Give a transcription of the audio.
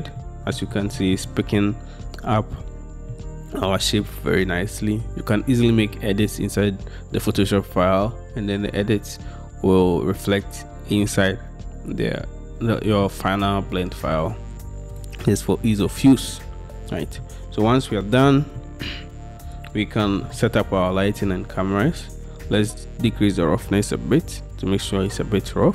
as you can see, is picking up our shape very nicely. You can easily make edits inside the Photoshop file, and then the edits will reflect inside your final blend file. It's for ease of use, right? So once we are done, we can set up our lighting and cameras. Let's decrease the roughness a bit to make sure it's a bit rough.